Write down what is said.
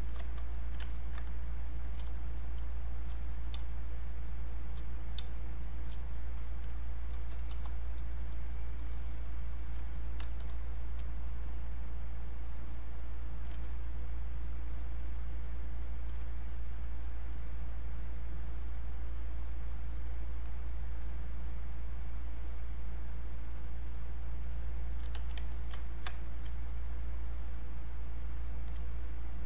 (no speech)